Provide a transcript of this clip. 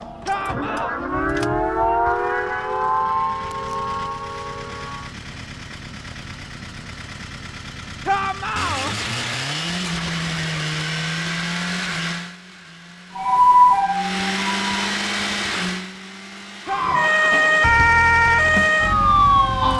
(no speech)